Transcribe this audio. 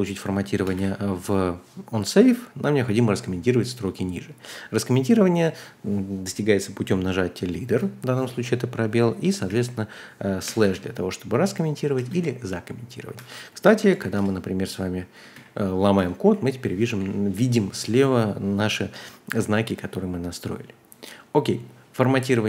получить форматирование в OnSave, нам необходимо раскомментировать строки ниже. Раскомментирование достигается путем нажатия Leader, в данном случае это пробел, и, соответственно, слэш для того, чтобы раскомментировать или закомментировать. Кстати, когда мы, например, с вами ломаем код, мы теперь видим слева наши знаки, которые мы настроили. Окей, форматирование.